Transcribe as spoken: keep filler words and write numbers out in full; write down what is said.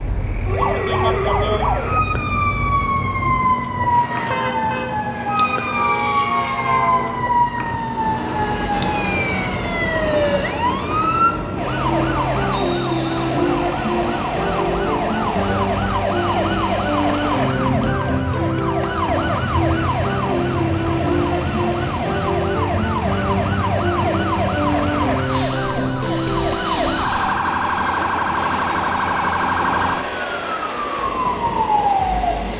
(no speech)